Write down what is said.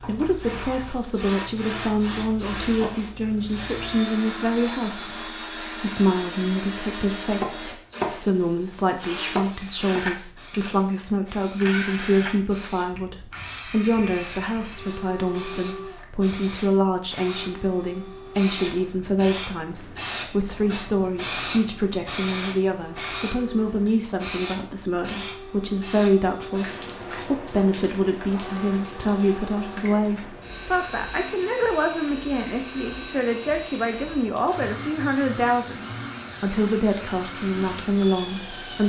It would have been quite possible that you would have found one or two of these strange inscriptions in this very house. He smiled in the detective's face. Sir Norman slightly shrugged his shoulders and flung his smoked-out weed into a heap of firewood. "And yonder is the house," replied Ormiston, pointing to a large ancient building, ancient even for those times, with 3 stories, each projecting over the other. "Suppose Milburn knew something about this murder, which is very doubtful. What benefit would it be to him to have you put out of the way?" "Papa, I could never love him again if he should object to my giving you all but a few $100,000. "Until the dead card came not very long, and